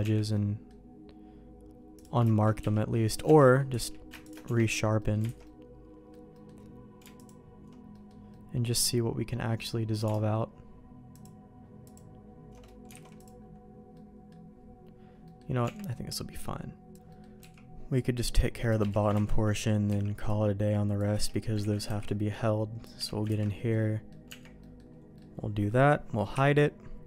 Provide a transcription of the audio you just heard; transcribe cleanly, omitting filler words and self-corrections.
edges and unmark them at least, or just resharpen and just see what we can actually dissolve out. You know what, I think this will be fine. We could just take care of the bottom portion and call it a day on the rest because those have to be held. So we'll get in here, we'll do that, we'll hide it,